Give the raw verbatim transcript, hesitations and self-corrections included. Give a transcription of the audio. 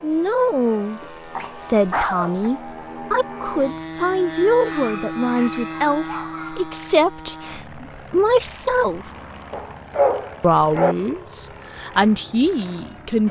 "No," said Tommy. "I could find no word that rhymes with elf except myself." "Brownie's, and he can